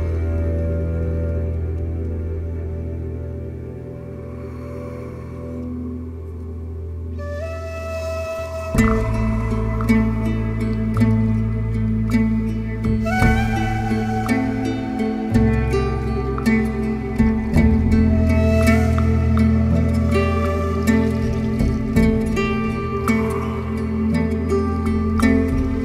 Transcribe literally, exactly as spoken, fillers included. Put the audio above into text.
(no speech)